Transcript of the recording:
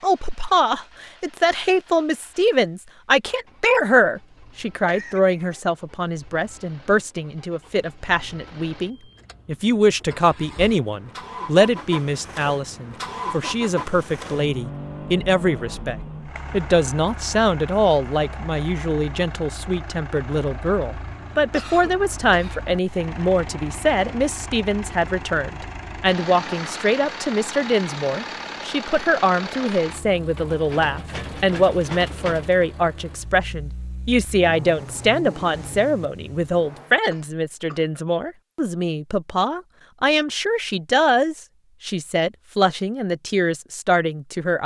"Oh, Papa, it's that hateful Miss Stevens! I can't bear her!" she cried, throwing herself upon his breast and bursting into a fit of passionate weeping. "If you wish to copy anyone, let it be Miss Allison, for she is a perfect lady, in every respect. It does not sound at all like my usually gentle, sweet-tempered little girl." But before there was time for anything more to be said, Miss Stevens had returned, and walking straight up to Mr. Dinsmore, she put her arm through his, saying with a little laugh, and what was meant for a very arch expression, "You see I don't stand upon ceremony with old friends, Mr. Dinsmore." "Excuse me, Papa, I am sure she does," she said, flushing and the tears starting to her